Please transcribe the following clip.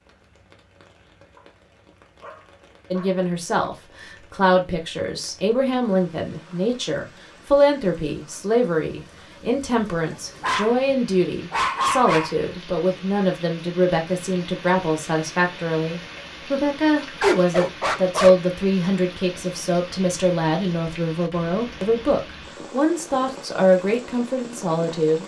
and given herself. Cloud pictures, Abraham Lincoln, nature, philanthropy, slavery, intemperance, joy and duty, solitude, but with none of them did Rebecca seem to grapple satisfactorily. Rebecca, who was it that sold the 300 cakes of soap to Mr. Ladd in North Riverboro? Every book. One's thoughts are a great comfort in solitude.